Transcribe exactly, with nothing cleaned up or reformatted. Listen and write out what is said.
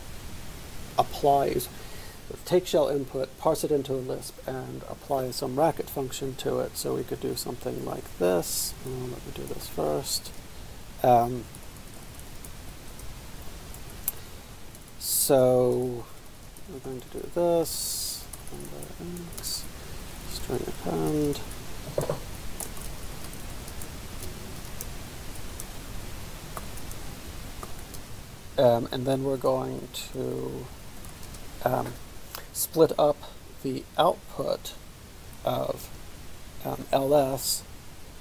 apply, take shell input, parse it into a Lisp, and apply some racket function to it. So we could do something like this. Oh, let me do this first. Um, so we're going to do this, X, string append. Um, and then we're going to um, split up the output of um, L S